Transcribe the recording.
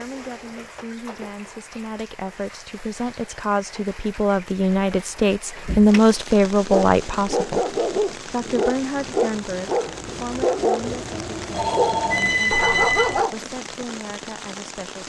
The German government soon began systematic efforts to present its cause to the people of the United States in the most favorable light possible. Dr. Bernhard Sternberg, former colonial secretary of the German Empire, was sent to America as a special